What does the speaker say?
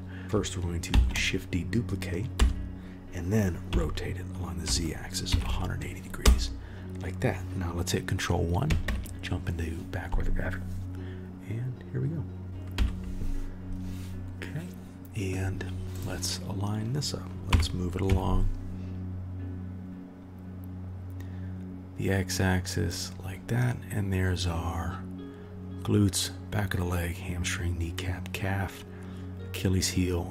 First, we're going to shift deduplicate and then rotate it along the z-axis of 180 degrees, like that. Now let's hit Control 1, jump into back orthographic, and here we go. Okay, and let's align this up. Let's move it along the x-axis like that, and there's our glutes, back of the leg, hamstring, kneecap, calf, Achilles heel,